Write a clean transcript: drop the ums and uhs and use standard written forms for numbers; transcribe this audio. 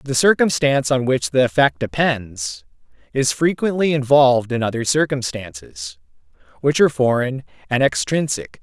The circumstance on which the effect depends is frequently involved in other circumstances, which are foreign and extrinsic